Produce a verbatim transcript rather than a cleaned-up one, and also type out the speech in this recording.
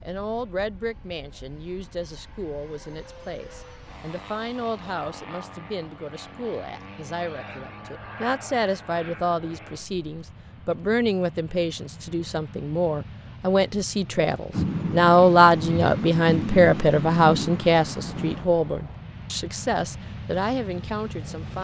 An old red brick mansion used as a school was in its place, and a fine old house it must have been to go to school at, as I recollect it. Not satisfied with all these proceedings, but burning with impatience to do something more, I went to see Traddles, now lodging out behind the parapet of a house in Castle Street, Holborn. Success that I have encountered some fine